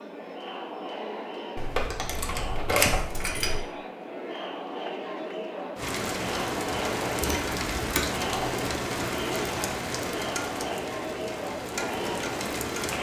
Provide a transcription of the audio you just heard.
(no speech)